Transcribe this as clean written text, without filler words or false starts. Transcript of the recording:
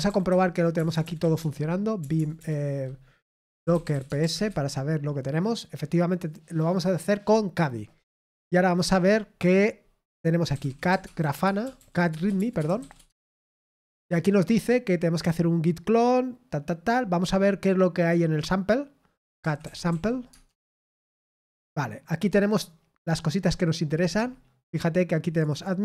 Vamos a comprobar que lo tenemos aquí todo funcionando. Vim Docker PS para saber lo que tenemos. Efectivamente lo vamos a hacer con Kadi. Y ahora vamos a ver qué tenemos aquí. Cat readme, perdón. Y aquí nos dice que tenemos que hacer un git clone, tal. Vamos a ver qué es lo que hay en el sample. Cat sample. Vale, aquí tenemos las cositas que nos interesan. Fíjate que aquí tenemos admin.